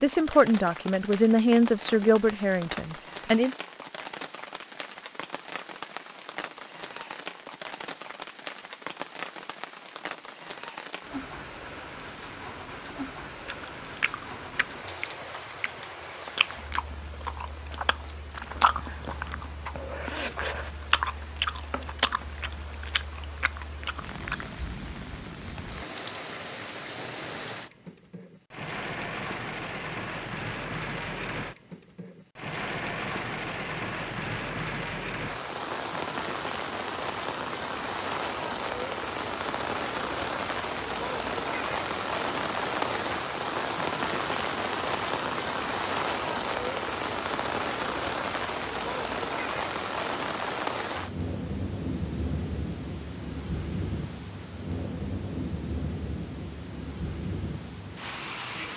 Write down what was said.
This important document was in the hands of Sir Gilbert Harrington, and